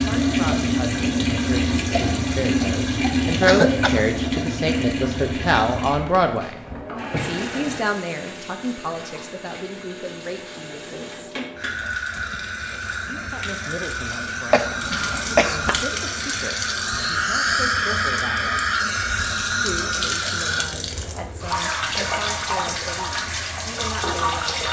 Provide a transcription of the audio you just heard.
Time travel has its interesting experiences, and Darlene shared she took a segment with her pal on Broadway. See, he was down there talking politics with that little group of rate geniuses. He taught Miss Middleton on Broadway. It's a bit of a secret. He's not so careful about it. Who, an 18-year-old guy, had sang Ensembl Feliz, even that very well.